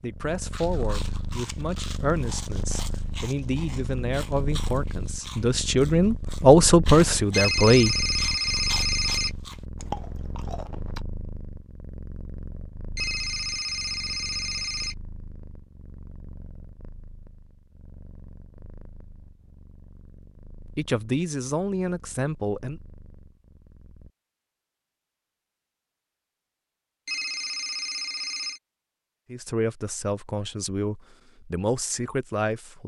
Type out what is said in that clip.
They press forward with much earnestness, and indeed with an air of importance. Those children also pursue their play. Each of these is only an example, and history of the self-conscious will, the most secret life,